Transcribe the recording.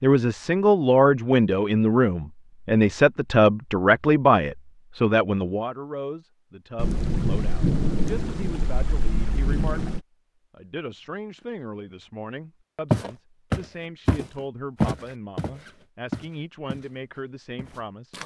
There was a single large window in the room, and they set the tub directly by it, so that when the water rose, the tub would float out. Just as he was about to leave, he remarked, "I did a strange thing early this morning." Substance, the same she had told her papa and mama, asking each one to make her the same promise.